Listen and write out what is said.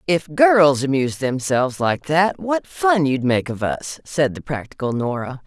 "If girls amuse themselves like that, what fun you'd make of us," said the practical Nora.